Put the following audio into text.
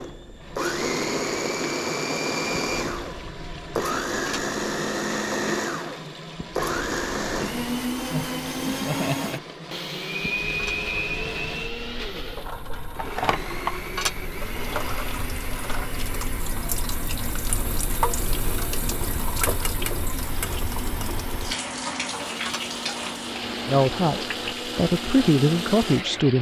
Old hut, but a pretty little cottage stood in